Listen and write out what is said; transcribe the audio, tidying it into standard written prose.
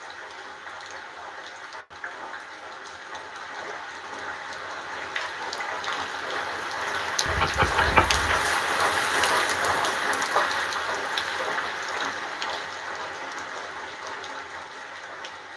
(no speech)